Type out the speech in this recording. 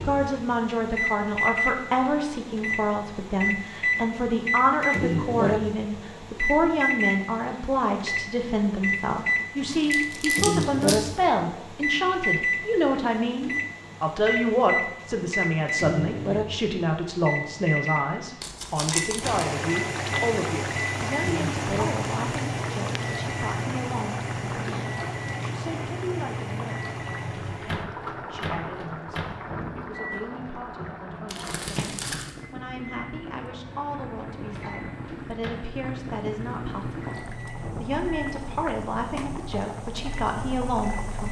Guards of Monsieur the Cardinal are forever seeking quarrels with them, and for the honor of the court even, the poor young men are obliged to defend themselves. You see, he's sort of under a spell. Enchanted. You know what I mean. I'll tell you what, said the Semiad suddenly, shooting out its long snail's eyes. I'm getting tired of you, all of you. Marianne's power often joked that she thought him alone. So can you like it more? She added in herself. It was a gloomy party that went home. When I am happy, I wish all the world to be so, but it appears that is not possible. The young man departed laughing at the joke which he thought he alone